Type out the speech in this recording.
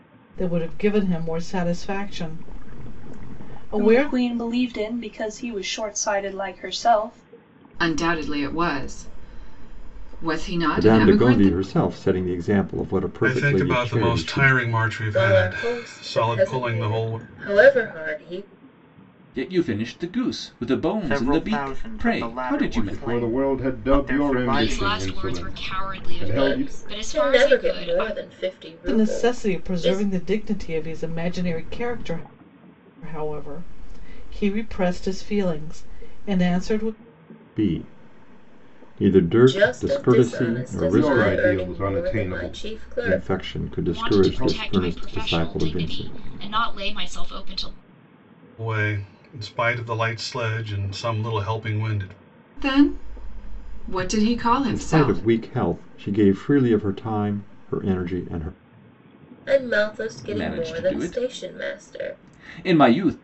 that would have given him more satisfaction. The Queen believed in because he was short-sighted like herself. Undoubtedly it was. Was he not Madame de Gondi herself setting the example of what a perfect lady should be? I think about the most tiring march we've had. Solid pulling the whole way. However hard he... Yet you finished the goose, with the bones and the beak. Pray, how did you make it? Before the world had dubbed your ambition insolent. These last words were cowardly of me, but as far as I could... more than 50 rubles. The necessity of preserving the dignity of his imaginary character, however, he repressed his feelings, and answered with... B. Neither dirt, discourtesy, nor risk of ideals unattainable. Infection could discourage this earnest disciple of Vincent. And not lay myself open to... way, in spite of the light sledge and some little helping wind. Then, what did he call himself? In spite of weak health, she gave freely of her time, her energy, and her... And Malthus getting more than station master. In my youth,